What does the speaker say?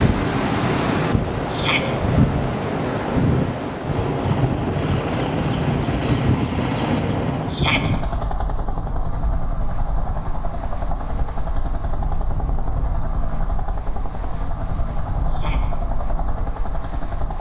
Shit. Shit.